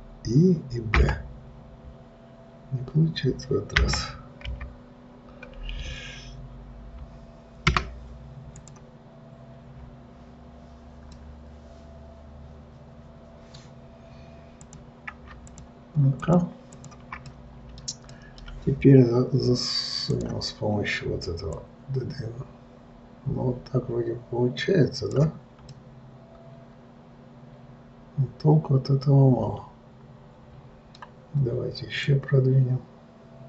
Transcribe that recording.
И Б. Не получается в этот раз. Ну-ка. Теперь засунем с помощью вот этого DDM. Ну, вот так вроде получается, да? Но толку от этого мало. Давайте еще продвинем.